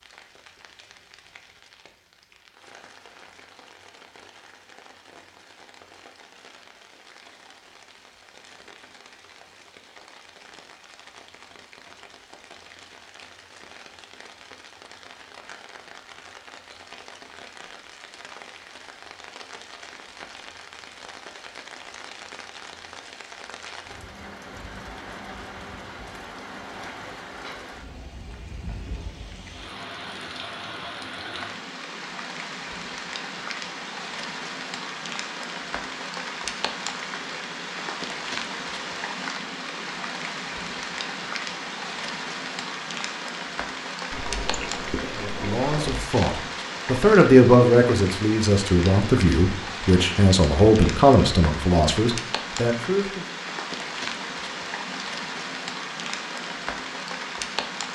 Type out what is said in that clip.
Laws of thought. The third of the above requisites leads us to adopt the view, which has on the whole been commonest among philosophers, that truth